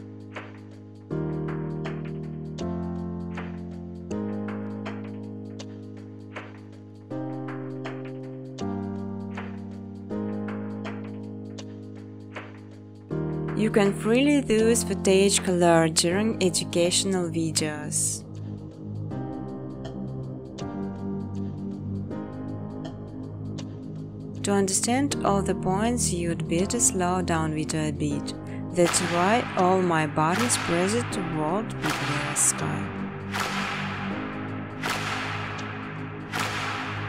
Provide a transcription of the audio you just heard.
You can freely use footage color during educational videos. To understand all the points, you'd better slow down video a bit. That's why all my buttons pressed toward Big Sky.